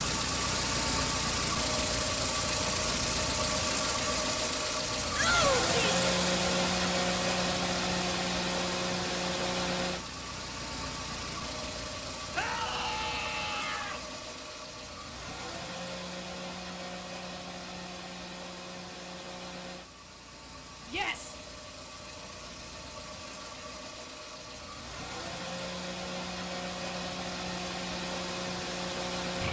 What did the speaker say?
Yes!